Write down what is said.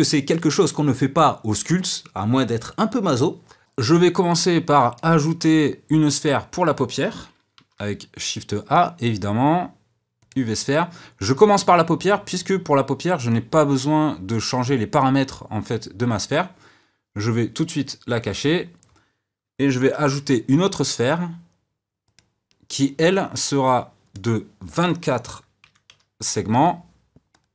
C'est quelque chose qu'on ne fait pas au sculpte, à moins d'être un peu maso. Je vais commencer par ajouter une sphère pour la paupière, avec Shift A, évidemment, UV sphère. Je commence par la paupière, puisque pour la paupière, je n'ai pas besoin de changer les paramètres en fait, de ma sphère. Je vais tout de suite la cacher, et je vais ajouter une autre sphère, qui, elle, sera de 24 segments.